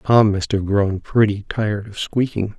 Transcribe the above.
Palm must have grown pretty tired of squeaking.